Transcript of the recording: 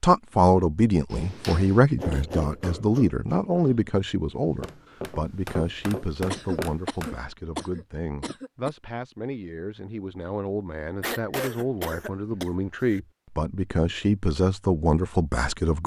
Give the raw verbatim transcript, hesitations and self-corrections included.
Tot followed obediently, for he recognized Dot as the leader, not only because she was older, but because she possessed the wonderful basket of good things. Thus passed many years, and he was now an old man and sat with his old wife under the blooming tree, but because she possessed the wonderful basket of